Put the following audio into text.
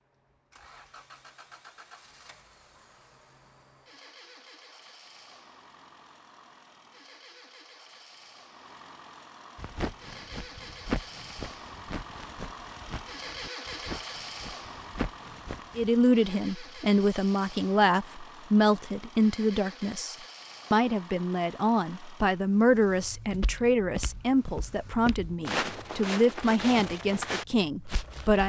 It eluded him, and with a mocking laugh melted into the darkness. I might have been led on by the murderous and traitorous impulse that prompted me to lift my hand against the king, but I